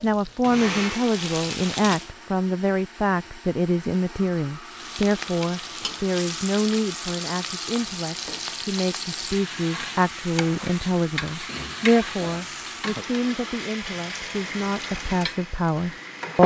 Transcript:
Now a form is intelligible in act from the very fact that it is immaterial. Therefore there is no need for an active intellect to make the species actually intelligible. Therefore it seems that the intellect is not a passive power.